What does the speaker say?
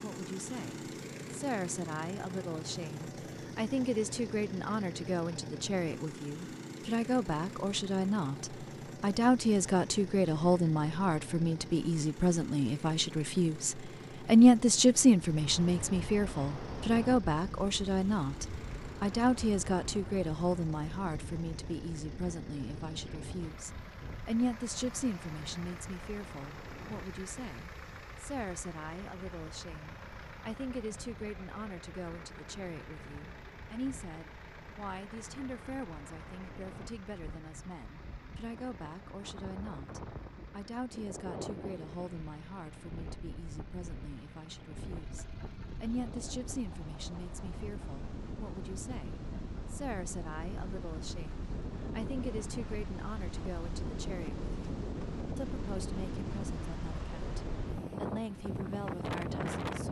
What would you say? Sir, said I, a little ashamed, I think it is too great an honor to go into the chariot with you. Should I go back, or should I not? I doubt he has got too great a hold in my heart for me to be easy presently if I should refuse. And yet this gypsy information makes me fearful. Should I go back, or should I not? I doubt he has got too great a hold in my heart for me to be easy presently if I should refuse. And yet this gypsy information makes me fearful. What would you say? Sir, said I, a little ashamed, I think it is too great an honor to go into the chariot with you. And he said, Why, these tender fair ones, I think, bear fatigue better than us men. Should I go back, or should I not? I doubt he has got too great a hold in my heart for me to be easy presently if I should refuse. And yet this gypsy information makes me fearful. What would you say? Sir, said I, a little ashamed, I think it is too great an honor to go into the chariot with you. So proposed to make him presents on that account. At length he prevailed with Aretas and his